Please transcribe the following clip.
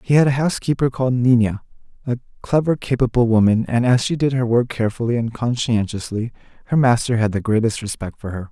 He had a housekeeper called Nina, a clever, capable woman, and as she did her work carefully and conscientiously, her master had the greatest respect for her.